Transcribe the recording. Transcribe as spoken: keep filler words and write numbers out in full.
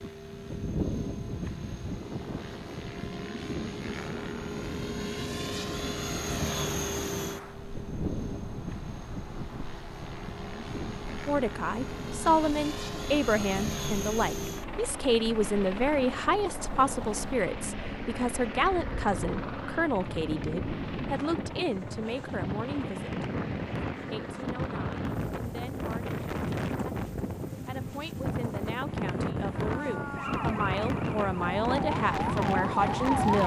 Mordecai, Solomon, Abraham, and the like. Miss Katie was in the very highest possible spirits because her gallant cousin, Colonel Katy Did, had looked in to make her a morning visit. eighteen oh nine, then Margaret at a point within the now county of LaRue, a mile or a mile and a half from where Hodgins Mill